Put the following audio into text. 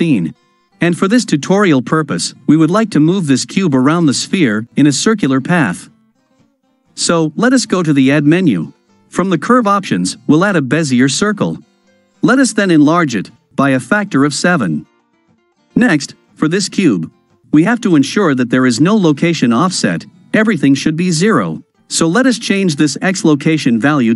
16. And for this tutorial purpose, we would like to move this cube around the sphere in a circular path. So, let us go to the Add menu. From the Curve options, we'll add a Bezier circle. Let us then enlarge it by a factor of 7. Next, for this cube, we have to ensure that there is no location offset. Everything should be 0. So let us change this X location value